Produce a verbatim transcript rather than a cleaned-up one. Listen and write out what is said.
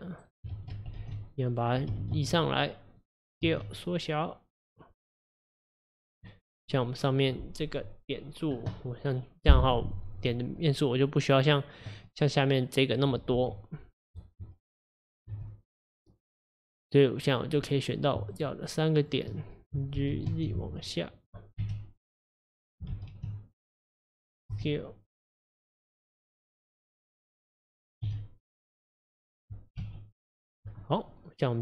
嗯，你们把它移上来，第二缩小。像我们上面这个点住，我像这样的话，点的面数我就不需要像像下面这个那么多，所以像我就可以选到我要的三个点，举例往下。 Skill， 好，这样我们